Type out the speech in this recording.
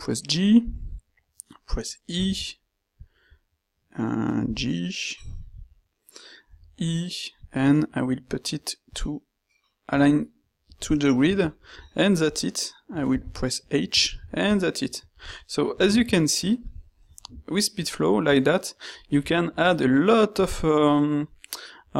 press G, press E, G, E, and I will put it to align to the grid, and that's it. I will press H, and that's it. So as you can see, with SpeedFlow like that, you can add a lot of